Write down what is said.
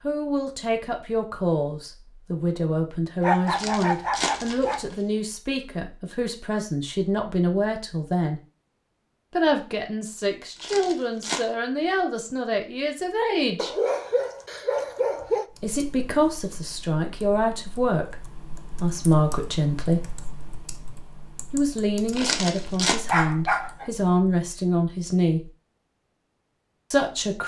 Who will take up your cause? The widow opened her eyes wide and looked at the new speaker, of whose presence she had not been aware till then. "But I've gotten 6 children, sir, and the eldest not 8 years of age." "Is it because of the strike you're out of work?" asked Margaret gently. He was leaning his head upon his hand, his arm resting on his knee. "Such a